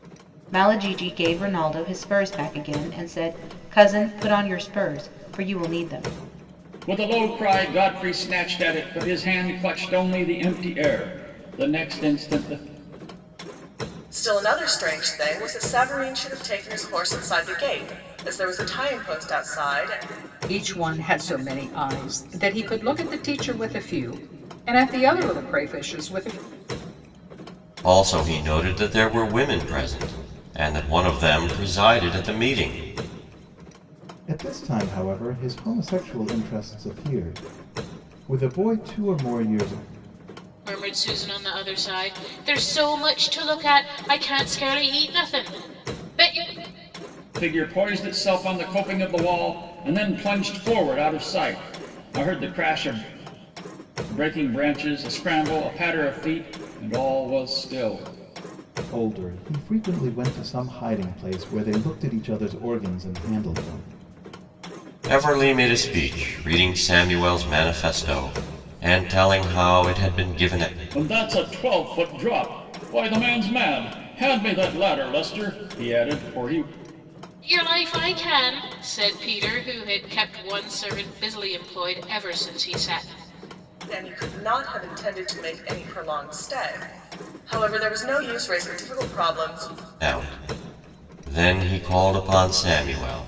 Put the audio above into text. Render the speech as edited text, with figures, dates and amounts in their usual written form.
Malagigi gave Rinaldo his spurs back again, and said, "Cousin, put on your spurs, for you will need them." With a low cry, Godfrey snatched at it, but his hand clutched only the empty air. The next instant, Still another strange thing was that Savareen should have taken his horse inside the gate, as there was a tying post outside. Each one had so many eyes that he could look at the teacher with a few, and at the other little crayfishes with a few. Also he noted that there were women present, and that one of them presided at the meeting. At this time, however, his homosexual interests appeared. With a boy 2 or more years old, murmured Susan on the other side. "There's so much to look at, I can't scarcely eat nothing. Bet you..." Figure poised itself on the coping of the wall, and then plunged forward out of sight. I heard the crash of breaking branches, a scramble, a patter of feet, and all was still. Older, he frequently went to some hiding place where they looked at each other's organs and handled them. Everleigh made a speech, reading Samuel's manifesto, and telling how it had been given at... "And that's a 12-foot drop. Why, the man's mad. Hand me that ladder, Lester," he added, for he... "Your life I can," said Peter, who had kept one servant busily employed ever since he sat. Then he could not have intended to make any prolonged stay. However, there was no use raising difficult problems. Out. Then he called upon Samuel.